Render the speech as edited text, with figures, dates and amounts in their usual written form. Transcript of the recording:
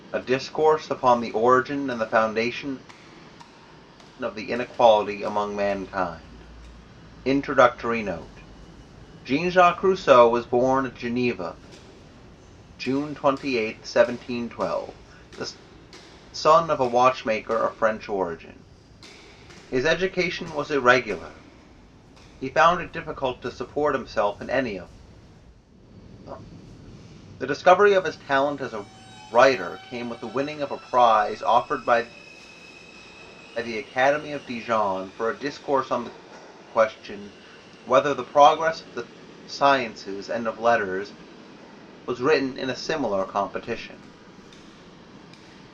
A Discourse upon the Origin and the Foundation of the Inequality among Mankind. Introductory Note. Jean-Jacques Rousseau was born at Geneva, June 28, 1712, the son of a watchmaker of French origin. His education was irregular. He found it difficult to support himself in any of them. The discovery of his talent as a writer came with the winning of a prize offered by the Academy of Dijon for a discourse on the question whether the progress of the sciences and of letters was written in a similar competition.